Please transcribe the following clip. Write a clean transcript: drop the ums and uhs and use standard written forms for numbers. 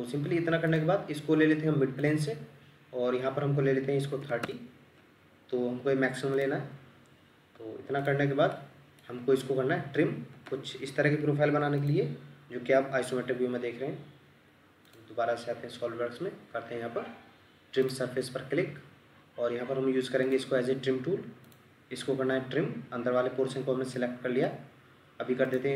तो सिंपली इतना करने के बाद इसको ले लेते हैं हम मिड प्लेन से, और यहाँ पर हमको ले लेते हैं इसको 30, तो हमको ये मैक्सिमम लेना है। तो इतना करने के बाद हमको इसको करना है ट्रिम, कुछ इस तरह की प्रोफाइल बनाने के लिए जो कि आप आइसोमेट्रिक व्यू में देख रहे हैं। तो दोबारा से आते हैं सॉलिडवर्क्स में, करते हैं यहाँ पर ट्रिम सरफेस पर क्लिक, और यहाँ पर हम यूज़ करेंगे इसको एज ए ट्रिम टूल। इसको करना है ट्रिम, अंदर वाले पोर्शन को हमने सिलेक्ट कर लिया। अभी कर देते हैं